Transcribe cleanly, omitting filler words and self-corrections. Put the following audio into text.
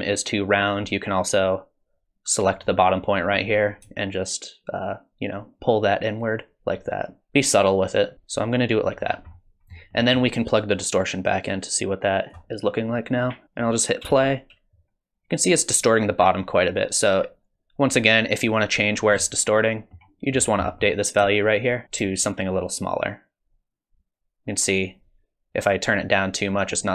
is too round, you can also select the bottom point right here and just, you know, pull that inward like that. Be subtle with it. So I'm going to do it like that. And then we can plug the distortion back in to see what that is looking like now. And I'll just hit play. You can see it's distorting the bottom quite a bit. So once again, if you want to change where it's distorting, you just want to update this value right here to something a little smaller. You can see if I turn it down too much, it's not